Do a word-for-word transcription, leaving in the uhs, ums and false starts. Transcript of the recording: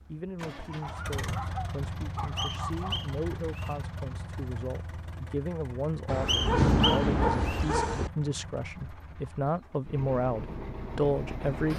Even in repeating stories, one can foresee no ill consequence to result. The giving of one's offer is regarded as a piece of indiscretion, if not of immorality. Indulge every